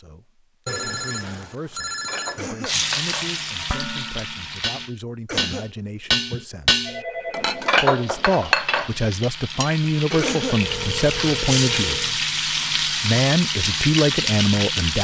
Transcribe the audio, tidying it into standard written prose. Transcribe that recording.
So, being universal, embracing images and sense impressions without resorting to imagination or sense. For it is thought which has thus defined the universal from its conceptual point of view. Man is a two-legged animal endowed